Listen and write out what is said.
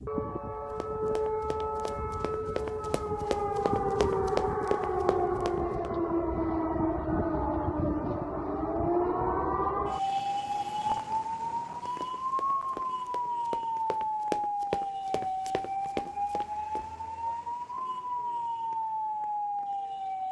(no speech)